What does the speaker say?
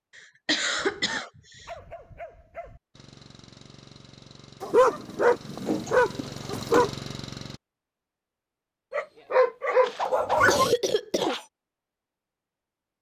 (no speech)